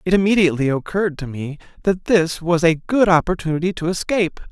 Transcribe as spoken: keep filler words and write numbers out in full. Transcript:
It immediately occurred to me that this was a good opportunity to escape.